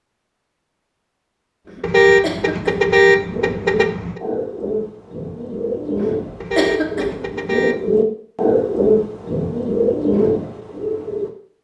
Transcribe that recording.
(no speech)